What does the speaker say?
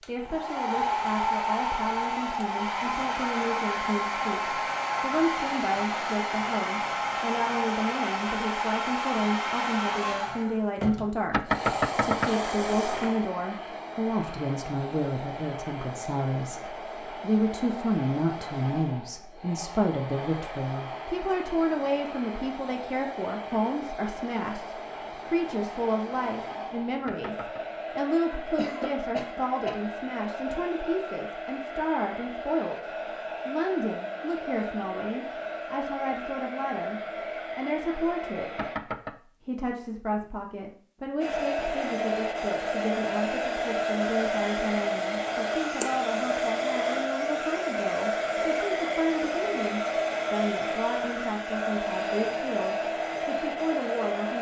They especially look after all towers and trees and plant the leaves in a clean street. The ones seen by was the hoe, and not only the man but his wife and children often had to work from daylight until dark to keep the wolf from the door. I laughed against my will at her ill-tempered sallies. They were too funny not to amuse, in spite of their vitriol. People are torn away from the people they care for. Homes are smashed. Creatures full of life and memories and little proposed gifts are scalded and smashed and torn to pieces and starved and spoiled. London, look here, Smallways. I shall write a sort of letter, and there's her portrait. He touched his breast pocket. But it would take pages of this book to give an adequate description of the entire Triennial. But think of all the hopes I had only a little time ago. But think the fine beginning. Then broad Ancestors and ploughed great fields, which before the war were